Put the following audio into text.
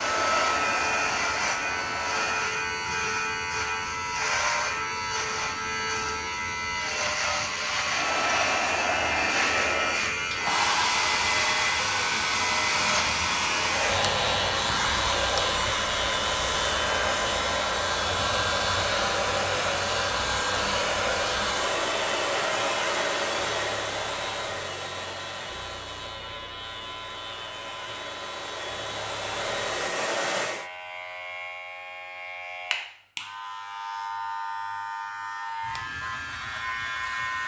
(no speech)